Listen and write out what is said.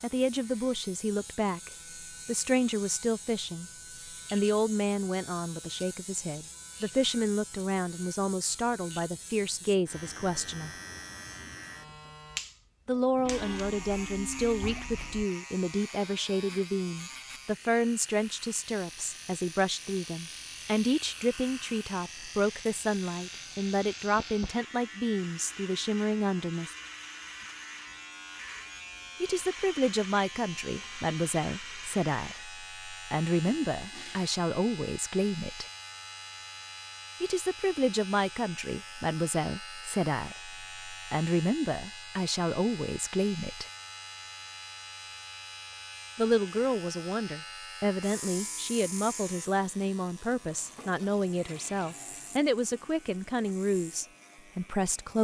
At the edge of the bushes he looked back. The stranger was still fishing, and the old man went on with a shake of his head. The fisherman looked around and was almost startled by the fierce gaze of his questioner. The laurel and rhododendron still reeked with dew in the deep ever-shaded ravine. The ferns drenched his stirrups as he brushed through them, and each dripping treetop broke the sunlight and let it drop in tent-like beams through the shimmering underneath. "It is the privilege of my country, mademoiselle," said I. "And remember, I shall always claim it." "It is the privilege of my country, mademoiselle," said I. "And remember, I shall always claim it." The little girl was a wonder. Evidently, she had muffled his last name on purpose, not knowing it herself, and it was a quick and cunning ruse, and pressed close